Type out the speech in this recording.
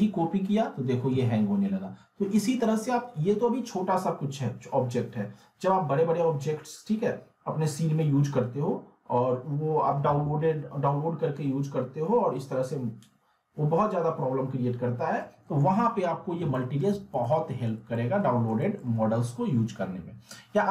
Copy किया तो देखो ये हैंग होने लगा। तो इसी तरह से आप, ये तो अभी छोटा सा कुछ है ऑब्जेक्ट है, जब आप बड़े बड़े ऑब्जेक्ट्स, ठीक है, अपने सीन में यूज करते हो और वो आप डाउनलोड करके यूज करते हो और इस तरह से वो बहुत ज्यादा प्रॉब्लम क्रिएट करता है, तो वहां पे आपको ये मल्टीरेज बहुत हेल्प करेगा डाउनलोडेड मॉडल्स को यूज करने में। या